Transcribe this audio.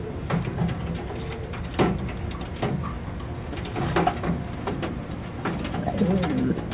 (no speech)